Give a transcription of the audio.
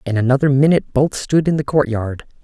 In another minute, both stood in the courtyard.